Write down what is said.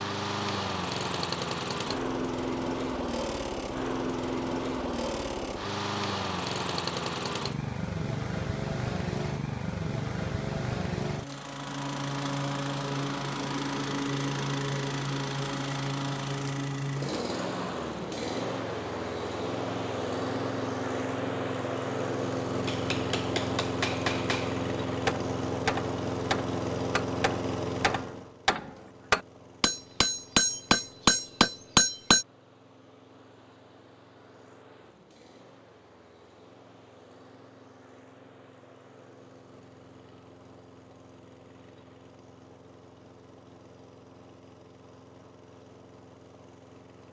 (no speech)